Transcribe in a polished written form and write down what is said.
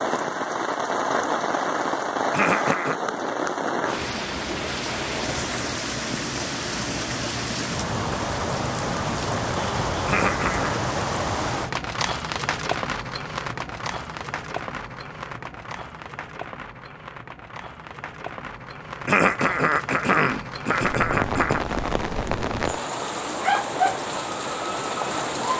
(no speech)